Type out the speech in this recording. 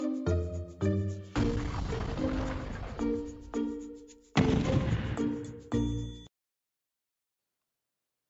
(no speech)